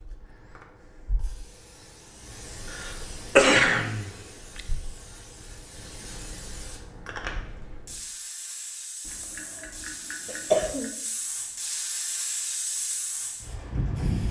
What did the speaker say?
(no speech)